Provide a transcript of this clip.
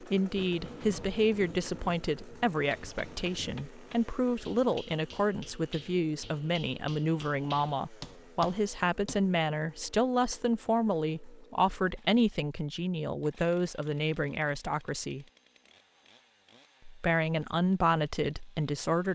Indeed, his behavior disappointed every expectation and proved little in accordance with the views of many a maneuvering mama, while his habits and manner, still less than formally, offered anything congenial with those of the neighboring aristocracy. Bearing an unbonneted and disordered